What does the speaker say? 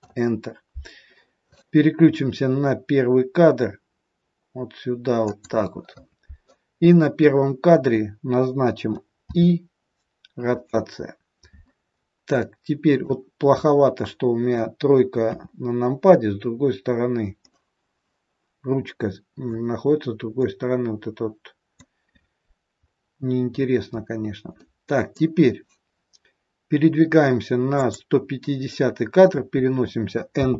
Enter. Переключимся на первый кадр. Вот сюда, вот так вот. И на первом кадре назначим И ротация. Так, теперь вот плоховато, что у меня тройка на нампаде, с другой стороны ручка находится с другой стороны. Вот это вот неинтересно, конечно. Так, теперь передвигаемся на 150 кадр, переносимся Enter.